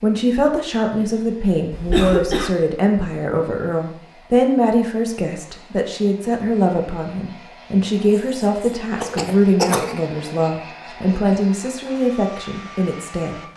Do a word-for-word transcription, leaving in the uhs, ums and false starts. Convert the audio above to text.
When she felt the sharpness of the pain Dolores asserted empire over Earl, then Maddie first guessed that she had set her love upon him, and she gave herself the task of rooting out lover's love and planting sisterly affection in its stead.